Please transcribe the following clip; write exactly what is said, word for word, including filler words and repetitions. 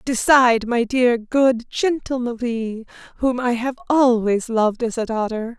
Decide, my dear, good, gentle Marie, whom I have always loved as a daughter.